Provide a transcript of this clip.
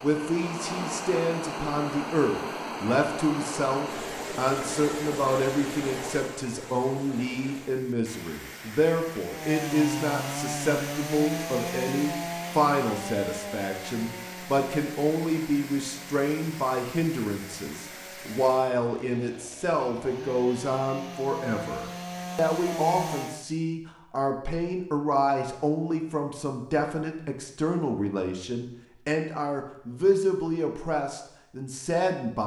With these he stands upon the earth, left to himself, uncertain about everything except his own need and misery. Therefore, it is not susceptible of any final satisfaction, but can only be restrained by hindrances, while in itself it goes on forever. That we often see our pain arise only from some definite external relation, and are visibly oppressed and saddened by